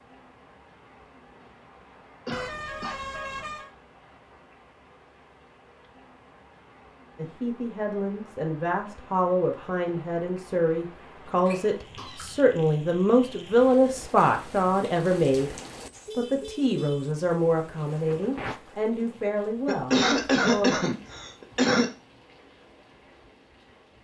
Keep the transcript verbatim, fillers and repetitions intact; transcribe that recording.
The heathy headlands and vast hollow of Hindhead in Surrey calls it certainly the most villainous spot God ever made. But the tea roses are more accommodating and do fairly well.